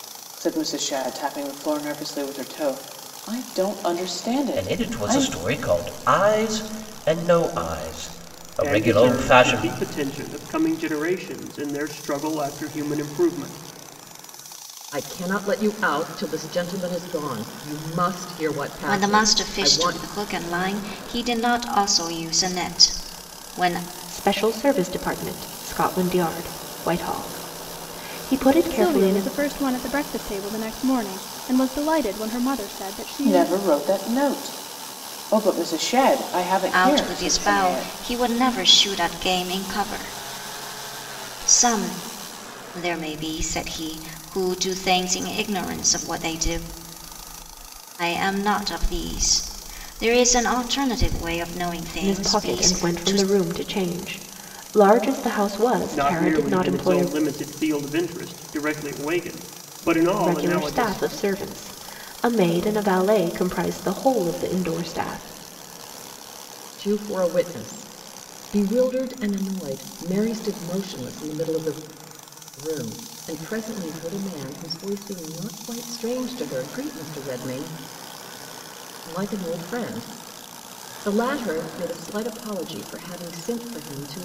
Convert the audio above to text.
said Mrs. Shad, tapping the floor nervously with her toe. I don't understand it. And in it was a story called Eyes and No Eyes. A regular old-fashioned... deep attention of coming generations in their struggle after human improvement. I cannot let you out till this gentleman is gone. You must hear what passes. When the master fished with hook and line, he did not also use a net. When... Special Service Department, Scotland Yard, Whitehall. He put it carefully in. Sylvia was the first one at the breakfast table the next morning, and was delighted when her mother said that she never wrote that note. Oh, but Mrs. Shedd, I have it here. Out with his bow, he would never shoot at game in cover. Some, there may be, said he, who do things in ignorance of what they do. I am not of these. There is an alternative way of knowing things. In his pocket and went from the room to change. Large as the house was, Tara did not employ a limited field of interest directly at Wagon, but in all regular staff of servants. A maid and a valet comprised the whole of the indoor staff. 2 for a witness. Bewildered and annoyed, Mary stood motionless in the middle of the room, and presently heard a man whose voice seemed not quite strange to her greet Mr. Redmayne like an old friend. The latter made a slight apology for having sent for him to